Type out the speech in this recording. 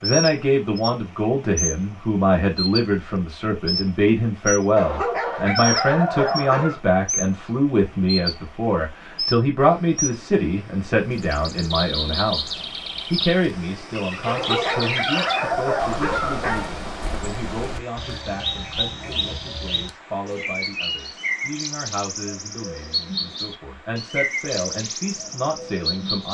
Then I gave the wand of gold to him whom I had delivered from the serpent, and bade him farewell. And my friend took me on his back, and flew with me as before, till he brought me to the city, and set me down in my own house. He carried me, still unconscious, till he reached the place to which he was moving. Then he rolled me off his back, and presently went his ways, followed by the others, leaving our houses and domains, and so forth, and set sail, and ceased not sailing from